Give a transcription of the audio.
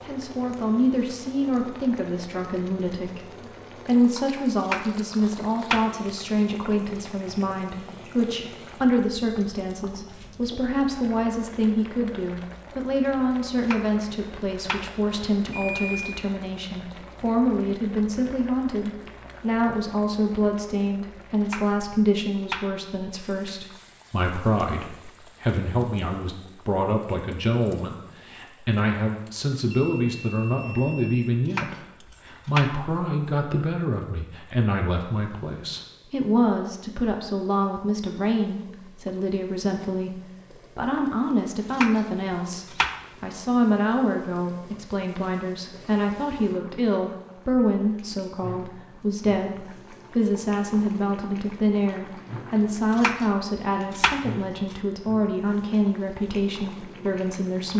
Henceforth I'll neither see nor think of this drunken lunatic." And with such resolve he dismissed all thoughts of his strange acquaintance from his mind, which, under the circumstances, was perhaps the wisest thing he could do. But later on certain events took place which forced him to alter his determination. Formerly it had been simply haunted, now it was also blood-stained, and its last condition was worse than its first. "My pride. Heaven help me, I was brought up like a gentlewoman, and I have sensibilities that are not blunted even yet. My pride got the better of me, and I left my place." "It was, to put up so long with Mr. Vrain," said Lydia resentfully. "But I'm honest, if I'm nothing else." "I saw him an hour ago," explained Blinders, "and I thought he looked ill." Berwin, so called, was dead. His assassin had melted into thin air, and the Silent House had added a second legend to its already uncanny reputation. Servants in their